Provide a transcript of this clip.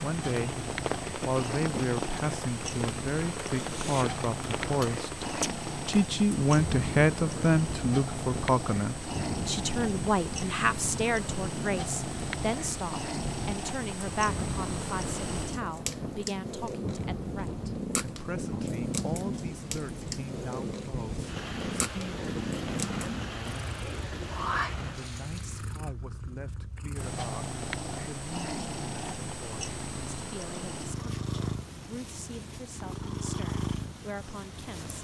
One day, while they were passing through a very thick part of the forest, Chi-Chi went ahead of them to look for Coconut. She turned white and half stared toward Grace, then stopped, and turning her back upon the 5-city Tao, began talking to Edmund. And presently, all these birds came down close. The night sky was left clear above. Feeling of discomfiture, Ruth seated herself in the stern, whereupon Kemp